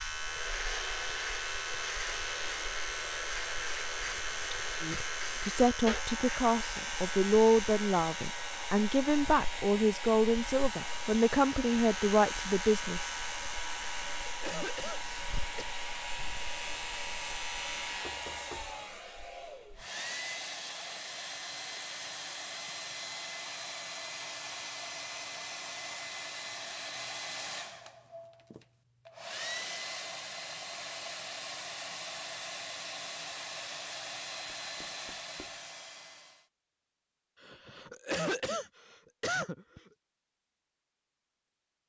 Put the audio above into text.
to set off to the castle of the Lord Dunlavin, and give him back all his gold and silver. When the company heard the rights of the business,